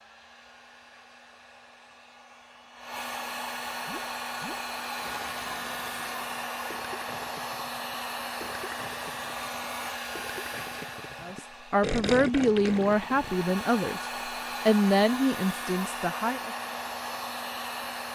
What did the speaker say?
Are proverbially more happy than others, and then he instanced the high